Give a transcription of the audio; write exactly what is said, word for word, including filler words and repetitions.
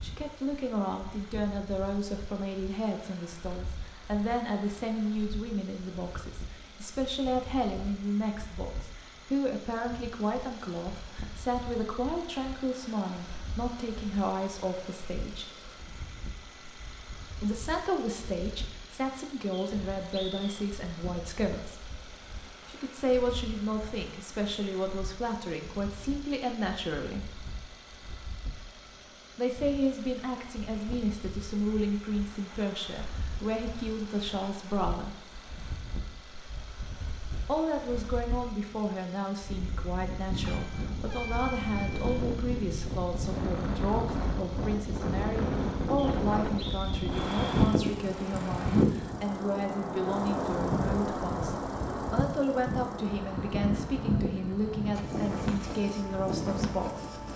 She kept looking around in turn at the rows of pomaded heads on the stalls, and then at the semi-nude women in the boxes, especially at Hélène in the next box, who, apparently quite unclothed, sat with a quiet tranquil smile, not taking her eyes off the stage. In the center of the stage sat some girls in red bodices and white skirts. She could say what she did not think, especially what was flattering, quite simply and naturally. They say he has been acting as minister to some ruling prince in Persia, where he killed the Shah's brother. All that was going on before her now seemed quite natural, but on the other hand all her previous thoughts of her betrothed, of Princess Mary, or of life in the country did not once recur to her mind and were as if belonging to a remote past. Anatole went up to him and began speaking to him, looking at and indicating the Rostóvs' box.